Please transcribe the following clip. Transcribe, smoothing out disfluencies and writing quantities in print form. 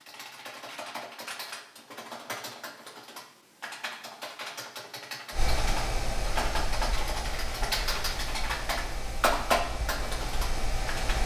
(no speech)